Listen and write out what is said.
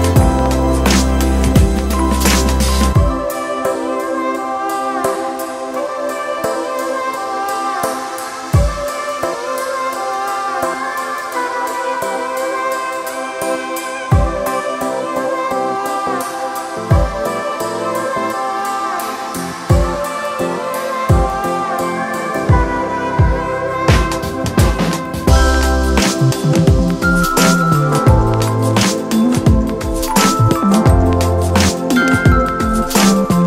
(no speech)